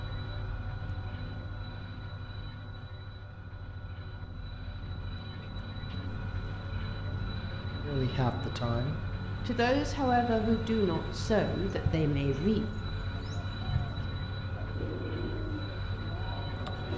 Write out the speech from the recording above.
Really have the time. To those, however, who do not sow that they may reap.